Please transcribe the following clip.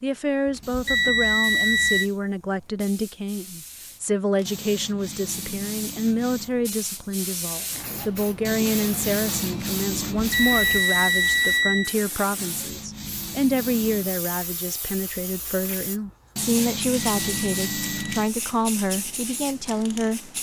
The affairs both of the realm and the city were neglected and decaying. Civil education was disappearing, and military discipline dissolved. The Bulgarian and Saracen commenced once more to ravage the frontier provinces, and every year their ravages penetrated further in. Seeing that she was agitated, trying to calm her, he began telling her